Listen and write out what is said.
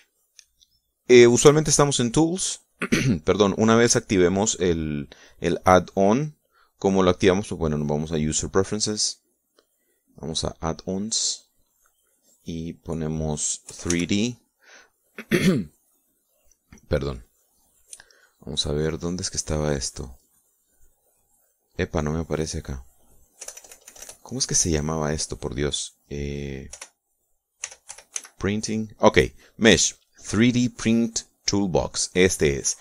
Usualmente estamos en Tools. Perdón, una vez activemos el add-on, ¿cómo lo activamos? Pues bueno, nos vamos a User Preferences, vamos a Add-ons y ponemos 3D. Perdón. Vamos a ver dónde es que estaba esto. Epa, no me aparece acá. ¿Cómo es que se llamaba esto, por Dios? Printing. Ok, Mesh 3D Print Toolbox. Este es.